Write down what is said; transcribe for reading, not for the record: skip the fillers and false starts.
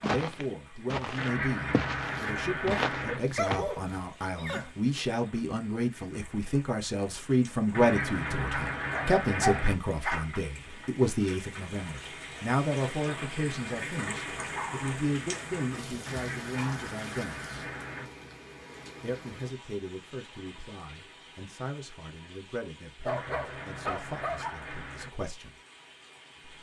Therefore, whoever he may be, whether shipwreck or exile on our island, we shall be ungrateful if we think ourselves freed from gratitude toward him. Captain, said Pencroft one day, it was the 8th of November. Now that our fortifications are finished, it would be a good thing if we tried the range of our guns. Ayrton hesitated at first to reply, and Cyrus Harding regretted that Pencroft had so thoughtlessly put this question.